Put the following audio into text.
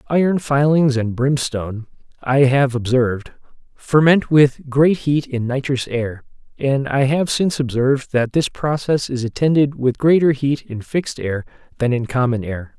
Iron filings and brimstone, I have observed, ferment with great heat in nitrous air, and I have since observed that this process is attended with greater heat in fixed air than in common air.